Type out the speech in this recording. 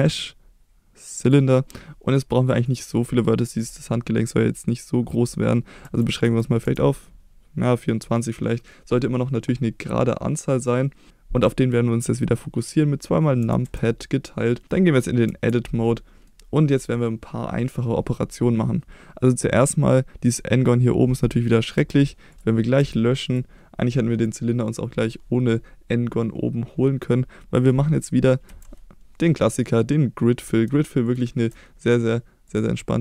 Hash-Zylinder. Und jetzt brauchen wir eigentlich nicht so viele Vertices, das Handgelenk soll jetzt nicht so groß werden. Also beschränken wir uns mal vielleicht auf 24 vielleicht. Sollte immer noch natürlich eine gerade Anzahl sein. Und auf den werden wir uns jetzt wieder fokussieren mit 2x Numpad geteilt. Dann gehen wir jetzt in den Edit-Mode. Und jetzt werden wir ein paar einfache Operationen machen. Also zuerst mal, dieses N-Gon hier oben ist natürlich wieder schrecklich. Werden wir gleich löschen. Eigentlich hätten wir den Zylinder uns auch gleich ohne N-Gon oben holen können. Weil wir machen jetzt wieder den Klassiker, den Grid Fill. Grid Fill wirklich eine sehr, sehr entspannte